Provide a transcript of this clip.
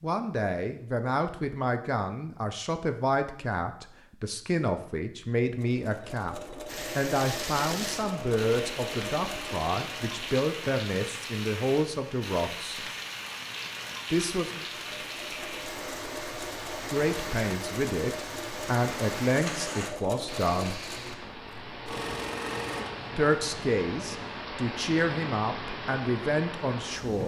One day, when out with my gun, I shot a white cat, the skin of which made me a cap, and I found some birds of the duck tribe which built their nests in the holes of the rocks. This was great pains with it, and at length it was done. Turk's case, to cheer him up, and we went on shore.